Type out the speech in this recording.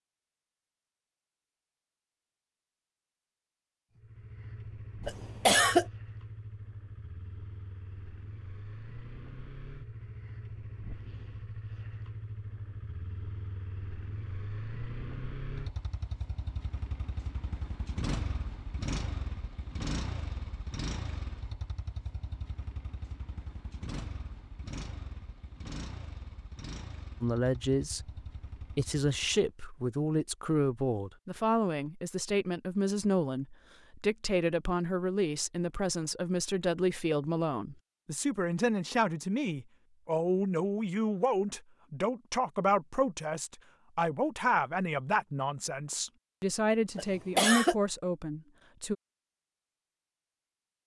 On the ledges. It is a ship with all its crew aboard. The following is the statement of Mrs. Nolan, dictated upon her release in the presence of Mr. Dudley Field Malone. The superintendent shouted to me, "Oh, no, you won't. Don't talk about protest. I won't have any of that nonsense." Decided to take the only course open, to